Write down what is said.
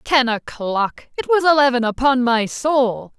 10 o'clock! It was 11 upon my soul!